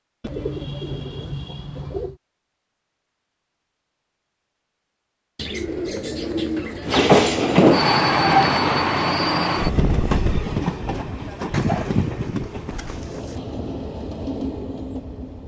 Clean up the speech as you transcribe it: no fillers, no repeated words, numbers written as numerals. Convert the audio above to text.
(no speech)